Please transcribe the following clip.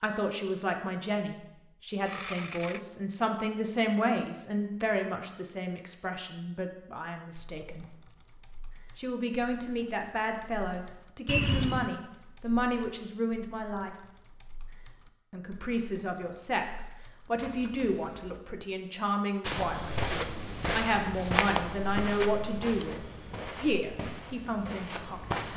I thought she was like my Jenny. She had the same voice, and something the same ways, and very much the same expression, but I am mistaken. She will be going to meet that bad fellow to give you the money which has ruined my life. And caprices of your sex. What if you do want to look pretty and charming? Why, I have more money than I know what to do with. Here, he fumbled in his pocket.